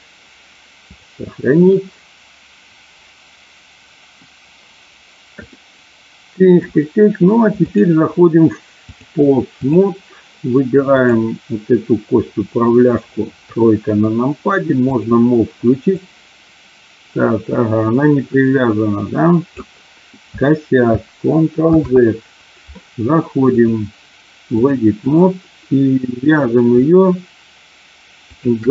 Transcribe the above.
Сохранить. Ну а теперь заходим в Sports Mode. Выбираем вот эту кость управляшку, тройка на нампаде. Можно мол включить. Так, ага, она не привязана, да? Косяк. Ctrl-Z. Заходим в Edit Mode и вяжем ее